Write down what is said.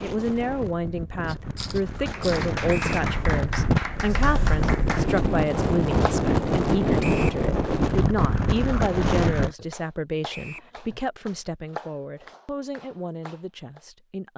It was a narrow winding path through a thick grove of old Scotch firs, and Catherine, struck by its gloomy aspect, and eager to enter it, could not, even by the General's disapprobation, be kept from stepping forward. Posing at one end of the chest, in